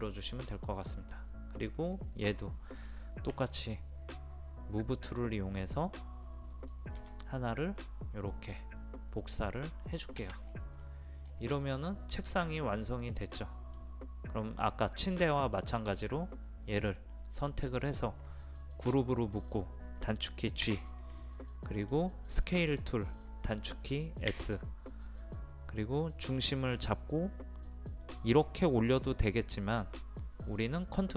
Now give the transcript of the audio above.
눌러주시면 될 것 같습니다. 그리고 얘도 똑같이 무브 툴을 이용해서 하나를 이렇게 복사를 해줄게요. 이러면은 책상이 완성이 됐죠. 그럼 아까 침대와 마찬가지로 얘를 선택을 해서 그룹으로 묶고 단축키 G, 그리고 스케일 툴 단축키 S, 그리고 중심을 잡고 이렇게 올려도 되겠지만 우리는 컨트롤